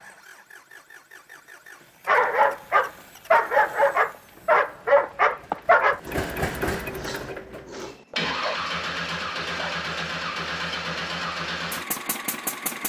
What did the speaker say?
(no speech)